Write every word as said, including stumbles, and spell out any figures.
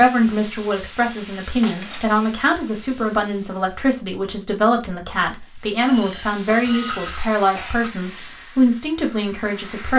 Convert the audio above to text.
Reverend Mister Wood expresses an opinion that on account of the superabundance of electricity which is developed in the cat, the animal is found very useful to paralyzed persons, who instinctively encourage its approach.